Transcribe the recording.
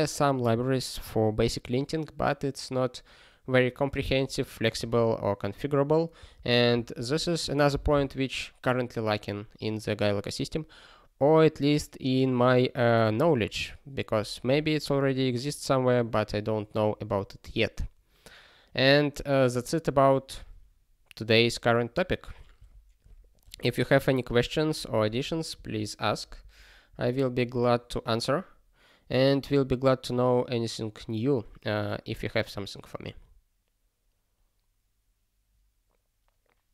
some libraries for basic linting, but it's not very comprehensive, flexible, or configurable. And this is another point which currently lacking in the Guile ecosystem, or at least in my knowledge, because maybe it's already exists somewhere, but I don't know about it yet. And that's it about today's current topic. If you have any questions or additions, please ask. I will be glad to answer, and will be glad to know anything new if you have something for me.